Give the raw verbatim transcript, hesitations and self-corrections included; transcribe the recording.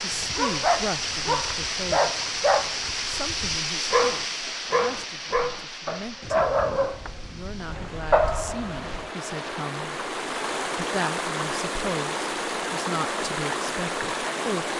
His sleeve brushed against her shoulder. Something in his face arrested her as if she meant to. "You're not glad to see me," he said calmly. "But that, I suppose, was not to be expected." "Oh,